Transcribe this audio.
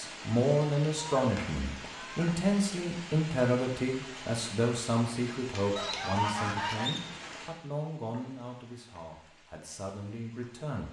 more than astonishment, intensely interrogative, as though some secret hope once entertained, but long gone out of his heart, had suddenly returned.